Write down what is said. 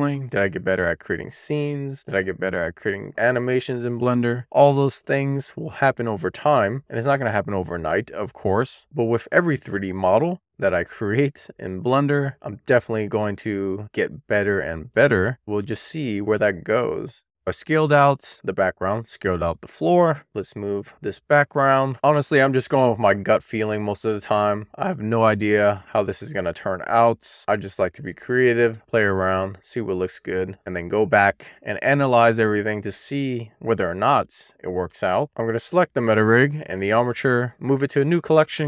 Did I get better at creating scenes? Did I get better at creating animations in Blender? All those things will happen over time, and it's not going to happen overnight, of course, but with every 3D model that I create in Blender, I'm definitely going to get better and better. We'll just see where that goes. I scaled out the background, scaled out the floor. Let's move this background. Honestly, I'm just going with my gut feeling most of the time. I have no idea how this is going to turn out. I just like to be creative, play around, see what looks good, and then go back and analyze everything to see whether or not it works out. I'm going to select the meta rig and the armature, move it to a new collection,